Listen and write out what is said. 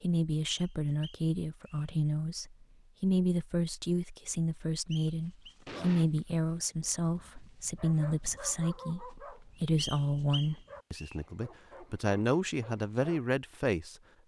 He may be a shepherd in Arcadia for aught he knows. He may be the first youth kissing the first maiden. He may be Eros himself, sipping the lips of Psyche. It is all one. Mrs. Nickleby, but I know she had a very red face,